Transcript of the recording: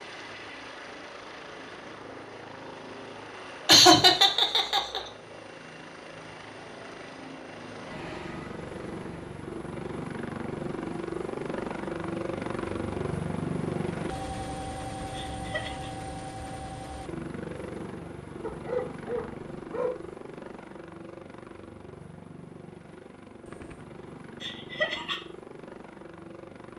(no speech)